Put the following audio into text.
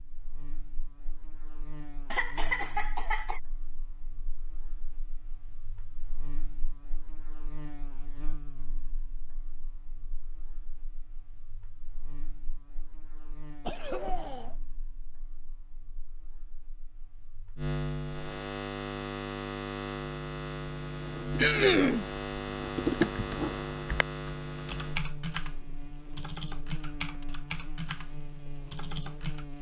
(no speech)